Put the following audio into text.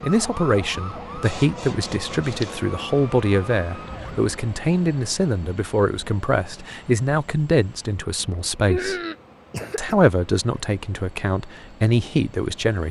In this operation, the heat that was distributed through the whole body of air that was contained in the cylinder before it was compressed is now condensed into a small space. It, however, does not take into account any heat that was generated